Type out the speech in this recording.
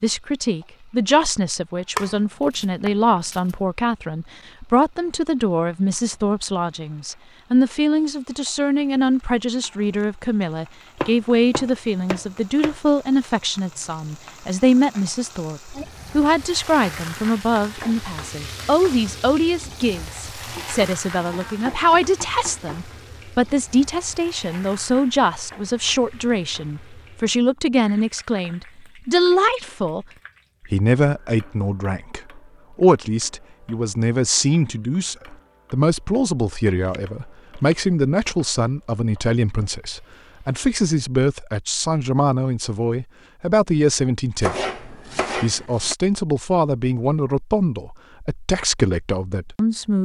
This critique, the justness of which was unfortunately lost on poor Catherine, brought them to the door of Mrs. Thorpe's lodgings, and the feelings of the discerning and unprejudiced reader of Camilla gave way to the feelings of the dutiful and affectionate son as they met Mrs. Thorpe, who had described them from above in the passage. "Oh, these odious gigs!" said Isabella, looking up. "How I detest them!" But this detestation, though so just, was of short duration, for she looked again and exclaimed, "Delightful!" He never ate nor drank, or at least he was never seen to do so. The most plausible theory, however, makes him the natural son of an Italian princess, and fixes his birth at San Germano in Savoy about the year 1710, his ostensible father being one Rotondo, a tax collector of that